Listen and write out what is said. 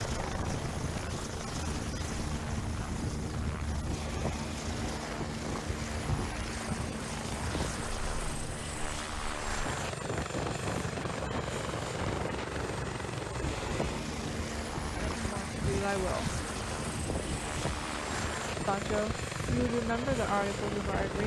I will. Sancho, you remember the articles of our agreement?